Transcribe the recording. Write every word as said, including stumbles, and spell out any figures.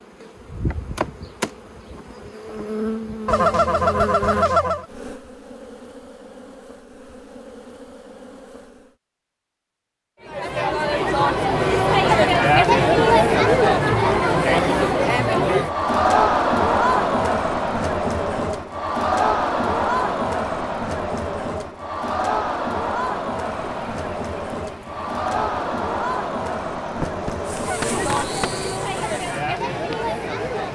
(no speech)